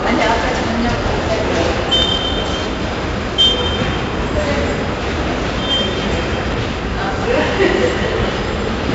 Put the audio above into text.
(no speech)